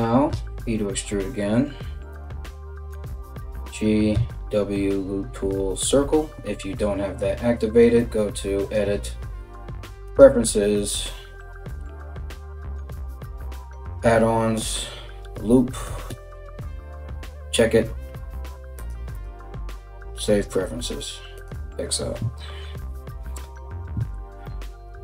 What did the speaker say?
Now E to extrude again. G, W, loop tool, circle. If you don't have that activated, go to Edit, Preferences, Add-ons, Loop, check it, Save Preferences, Excel.